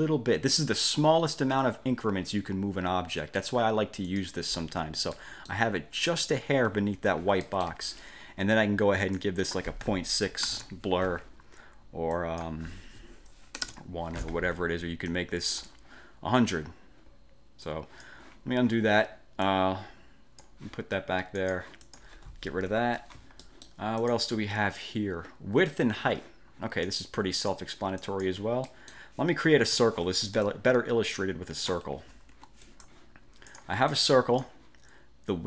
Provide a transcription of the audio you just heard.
little bit. This is the smallest amount of increments you can move an object. That's why I like to use this sometimes. So I have it just a hair beneath that white box. And then I can go ahead and give this like a 0.6 blur or 1 or whatever it is, or you can make this 100. So let me undo that. Put that back there. Get rid of that. What else do we have here? Width and height. Okay, this is pretty self-explanatory as well. Let me create a circle. This is better illustrated with a circle. I have a circle.